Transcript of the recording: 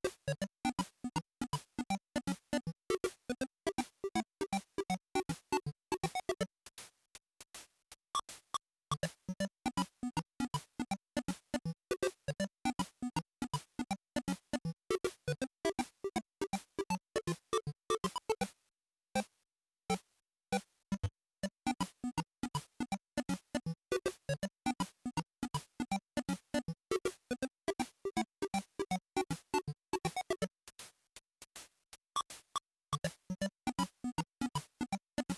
(no speech)